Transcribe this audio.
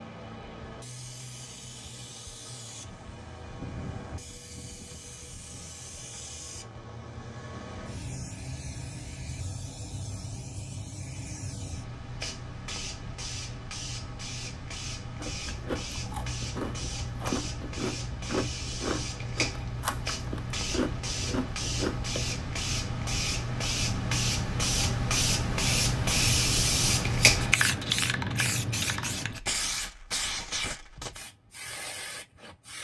(no speech)